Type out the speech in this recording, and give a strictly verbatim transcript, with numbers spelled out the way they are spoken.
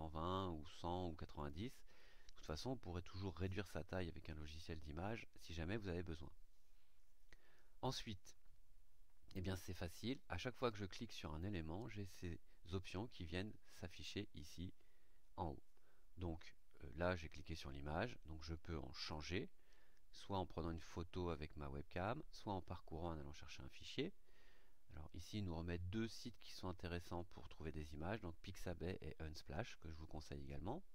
cent vingt ou cent ou quatre-vingt-dix. De toute façon, on pourrait toujours réduire sa taille avec un logiciel d'image si jamais vous avez besoin. Ensuite, eh bien c'est facile, à chaque fois que je clique sur un élément, j'ai ces options qui viennent s'afficher ici en haut. Donc euh, là j'ai cliqué sur l'image, donc je peux en changer, soit en prenant une photo avec ma webcam, soit en parcourant en allant chercher un fichier. Alors ici ils nous remettent deux sites qui sont intéressants pour trouver des images, donc Pixabay et Unsplash, que je vous conseille également.